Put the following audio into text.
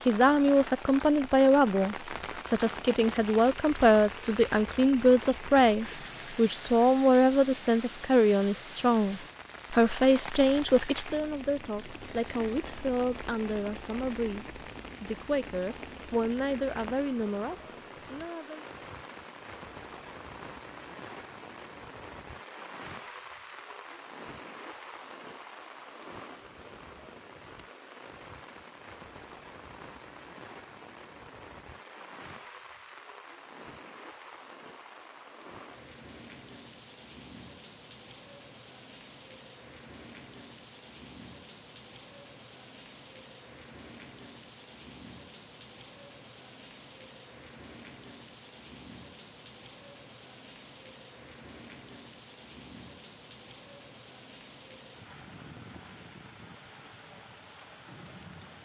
His army was accompanied by a rabble, such as Keating had well compared to the unclean birds of prey, which swarm wherever the scent of carrion is strong. Her face changed with each turn of their talk, like a wheat frog under a summer breeze. The Quakers were neither a very numerous, nor a very...